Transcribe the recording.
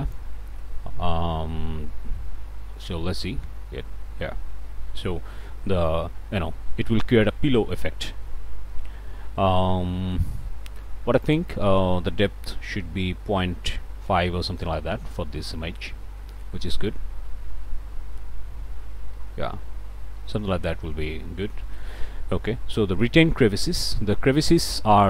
So let's see it. Yeah, so it will create a pillow effect. What I think, the depth should be 0.5 or something like that for this image, which is good. Yeah, something like that will be good. Okay, so the retained crevices, the crevices are